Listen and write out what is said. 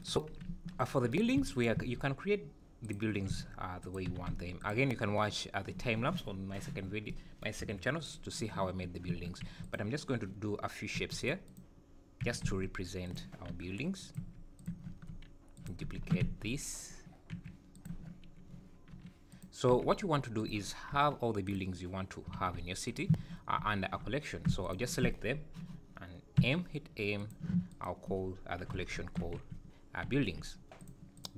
So for the buildings, you can create the buildings the way you want them. Again, you can watch the time lapse on my second channel to see how I made the buildings. But I'm just going to do a few shapes here just to represent our buildings. Duplicate this. So what you want to do is have all the buildings you want to have in your city under a collection. So I'll just select them and hit aim. I'll call the collection called buildings.